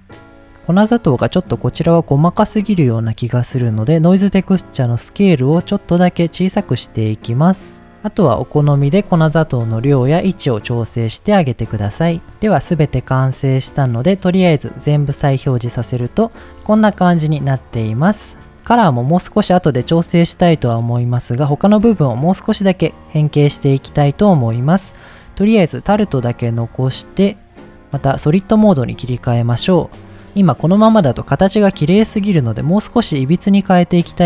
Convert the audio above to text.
粉砂糖がちょっとこちらは細かすぎるような気がするので、ノイズテクスチャのスケールをちょっとだけ小さくしていきます。あとはお好みで粉砂糖の量や位置を調整してあげてください。では全て完成したので、とりあえず全部再表示させるとこんな感じになっています。カラーももう少し後で調整したいとは思いますが、他の部分をもう少しだけ変形していきたいと思います。とりあえずタルトだけ残して、またソリッドモードに切り替えましょう。今このままだと形が綺麗すぎるので、もう少しいびつに変えていきたい